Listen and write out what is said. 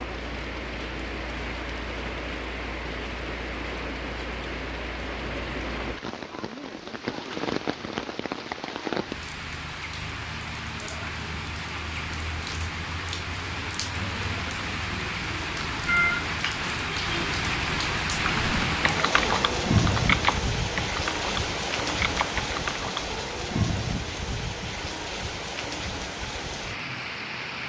(no speech)